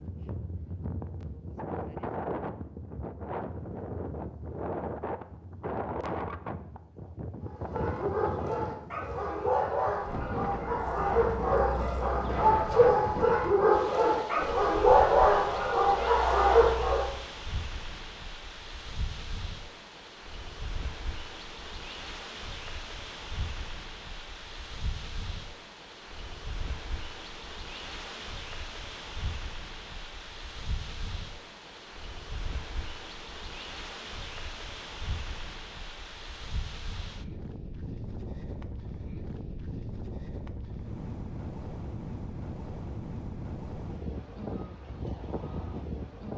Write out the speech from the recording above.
Mm-hmm.